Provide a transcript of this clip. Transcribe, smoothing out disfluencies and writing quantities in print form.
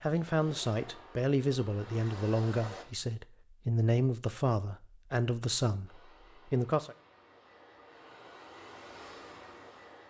Having found the site, barely visible at the end of the long gun, he said, "In the name of the Father, and of the Son," in the Cossack.